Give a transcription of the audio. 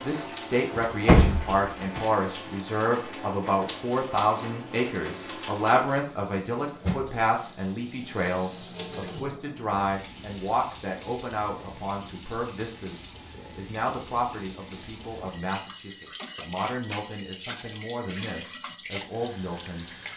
This state recreation park and forest reserve of about 4,000 acres, a labyrinth of idyllic footpaths and leafy trails, of twisted drives and walks that open out upon superb vistas, is now the property of the people of Massachusetts. Modern Milton is something more than this, as old Milton